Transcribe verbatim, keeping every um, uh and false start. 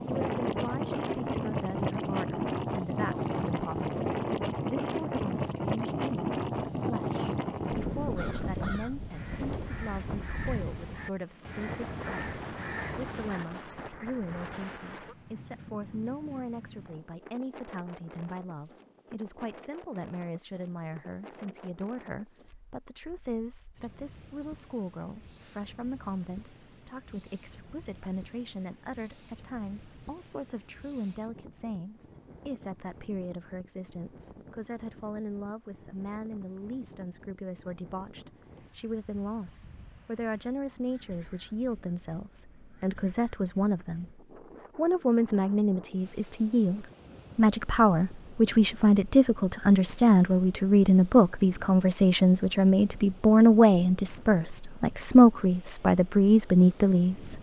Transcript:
You will be obliged to speak to Mademoiselle Ricardo, and that is impossible. This bordered on a strange thing, flesh, before which that immense and infinite love recoiled with a sort of sacred fright. This dilemma, ruin or safety, is set forth no more inexorably by any fatality than by love. It is quite simple that Marius should admire her, since he adored her, but the truth is that this little schoolgirl, fresh from the convent, talked with exquisite penetration and uttered, at times, all sorts of true and delicate sayings. If at that period of her existence Cosette had fallen in love with a man in the least unscrupulous or debauched, she would have been lost, for there are generous natures which yield themselves, and Cosette was one of them. One of woman's magnanimities is to yield. Magic power, which we should find it difficult to understand were we to read in a book these conversations which are made to be borne away and dispersed like smoke wreaths by the breeze beneath the leaves.